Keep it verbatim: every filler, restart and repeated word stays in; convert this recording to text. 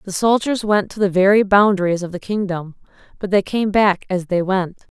The soldiers went to the very boundaries of the kingdom, but they came back as they went.